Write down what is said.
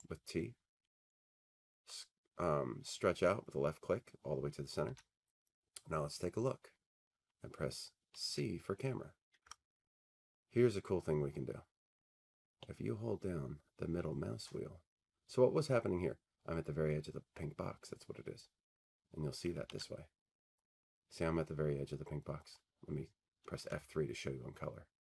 with T. Stretch out with a left click all the way to the center. Now let's take a look and press C for camera. Here's a cool thing we can do. If you hold down the middle mouse wheel, so what was happening here? I'm at the very edge of the pink box, that's what it is. And you'll see that this way. See, I'm at the very edge of the pink box. Let me press F3 to show you in color.